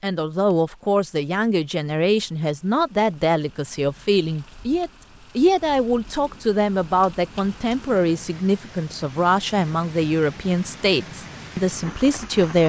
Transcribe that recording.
And although, of course, the younger generation has not that delicacy of feeling, yet I will talk to them about the contemporary significance of Russia among the European states, the simplicity of their